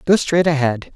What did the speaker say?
Go straight ahead.